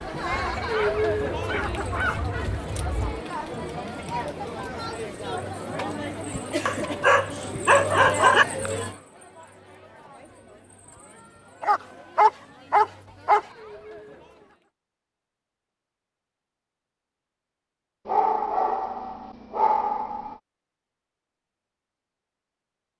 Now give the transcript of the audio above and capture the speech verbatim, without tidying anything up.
(no speech)